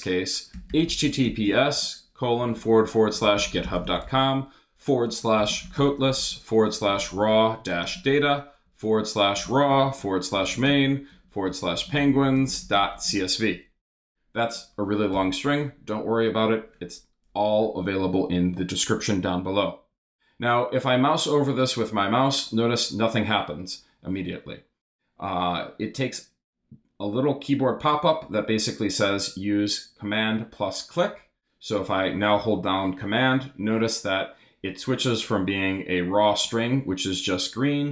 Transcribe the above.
case, https://github.com/codeless/raw-data/main/penguins.csv. That's a really long string. Don't worry about it. It's all available in the description down below. Now, if I mouse over this with my mouse, notice nothing happens immediately. It takes a little keyboard pop-up that basically says use command plus click. So if I now hold down command, notice that it switches from being a raw string, which is just green,